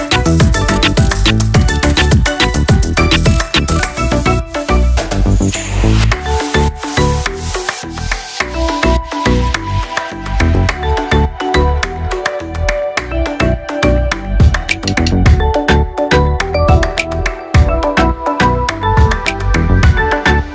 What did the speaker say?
(no speech)